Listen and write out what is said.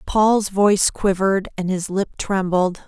Paul's voice quivered and his lip trembled.